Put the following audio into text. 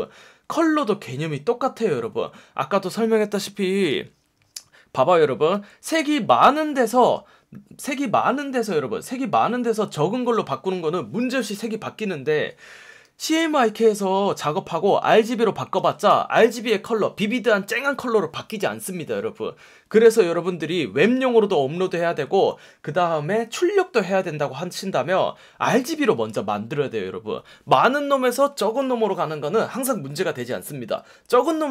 컬러도 개념이 똑같아요 여러분. 아까도 설명했다시피 봐봐요 여러분. 색이 많은 데서 여러분, 색이 많은 데서 적은 걸로 바꾸는 거는 문제없이 색이 바뀌는데 CMYK에서 작업하고 RGB로 바꿔봤자 RGB의 컬러, 비비드한 쨍한 컬러로 바뀌지 않습니다 여러분. 그래서 여러분들이 웹용으로도 업로드해야 되고 그 다음에 출력도 해야 된다고 하신다면 RGB로 먼저 만들어야 돼요 여러분. 많은 놈에서 적은 놈으로 가는 거는 항상 문제가 되지 않습니다. 적은 놈